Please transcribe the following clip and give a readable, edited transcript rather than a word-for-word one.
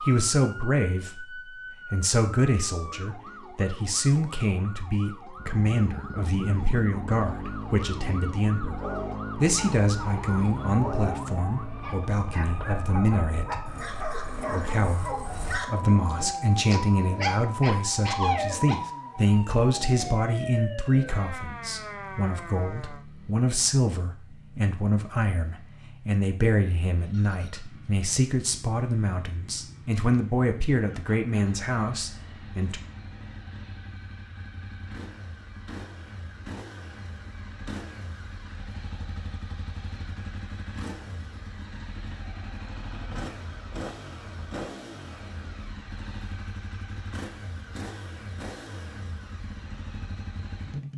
He was so brave and so good a soldier that he soon came to be commander of the Imperial Guard, which attended the Emperor. This he does by going on the platform or balcony of the minaret, or tower, of the mosque and chanting in a loud voice such words as these. They enclosed his body in 3 coffins, one of gold, one of silver, and one of iron, and they buried him at night in a secret spot in the mountains. And when the boy appeared at the great man's house and